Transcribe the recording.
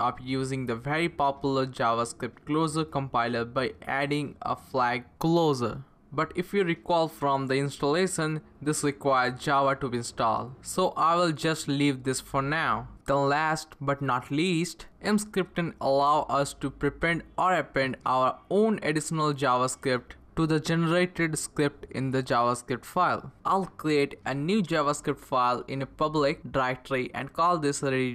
Stop using the very popular JavaScript closure compiler by adding a flag closure. But if you recall from the installation, this required Java to be installed. So I will just leave this for now. Then last but not least, mscripton allow us to prepend or append our own additional JavaScript to the generated script in the JavaScript file. I'll create a new JavaScript file in a public directory and call this ready